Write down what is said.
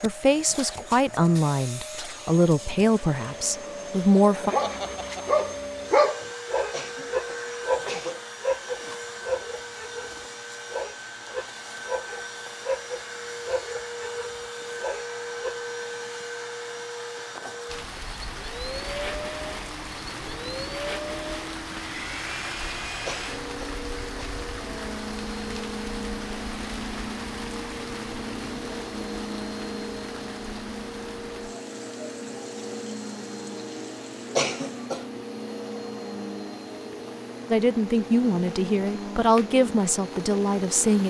Her face was quite unlined, a little pale perhaps, with more I didn't think you wanted to hear it, but I'll give myself the delight of saying it